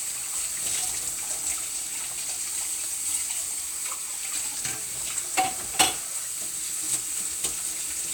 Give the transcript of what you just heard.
(no speech)